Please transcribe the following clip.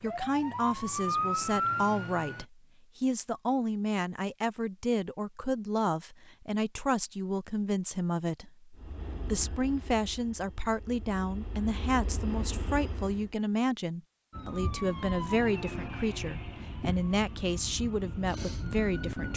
Your kind offices will set all right. He is the only man I ever did or could love, and I trust you will convince him of it. The spring fashions are partly down, and the hat's the most frightful you can imagine. To have been a very different creature, and in that case she would have met with very different